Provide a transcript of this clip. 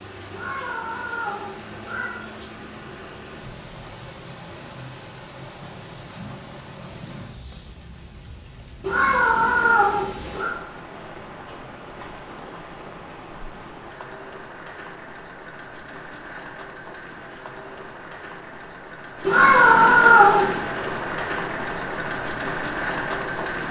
(no speech)